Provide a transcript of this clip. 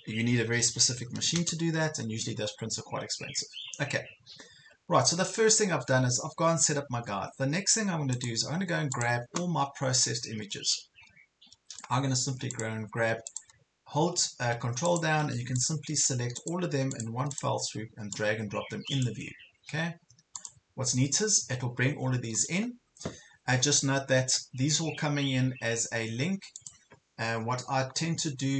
You need a very specific machine to do that, and usually those prints are quite expensive. Okay, right, so the first thing I've done is I've gone and set up my guide. The next thing I'm going to do is I'm going to go and grab all my processed images. I'm going to simply go and hold control down, and you can simply select all of them in one file swoop and drag and drop them in the view. Okay, what's neat is it will bring all of these in. Just note that these are all coming in as a link. And what I tend to do